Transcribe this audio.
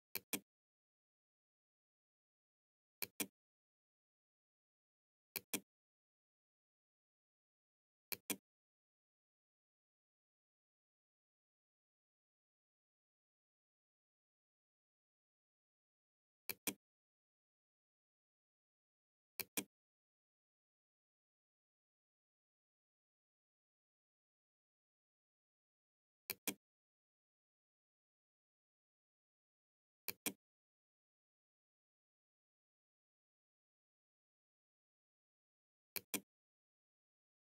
(no speech)